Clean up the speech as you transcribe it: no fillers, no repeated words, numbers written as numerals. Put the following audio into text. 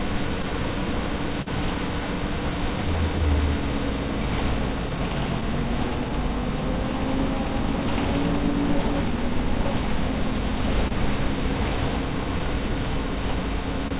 (no speech)